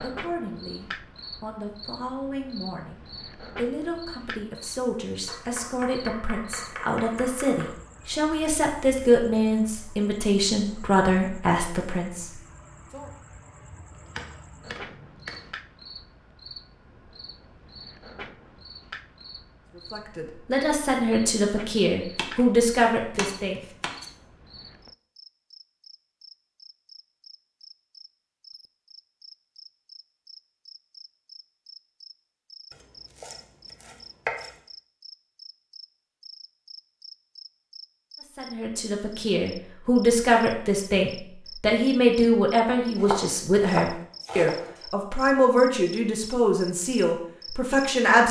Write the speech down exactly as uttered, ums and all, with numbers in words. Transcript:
Accordingly, on the following morning, a little company of soldiers escorted the prince out of the city. "Shall we accept this good man's invitation, brother?" asked the prince. Reflected. "Let us send her to the fakir who discovered this thing." Send her to the fakir who discovered this thing, that he may do whatever he wishes with her. Here, of primal virtue do dispose and seal, perfection absolute.